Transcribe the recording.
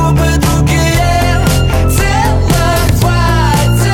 (no speech)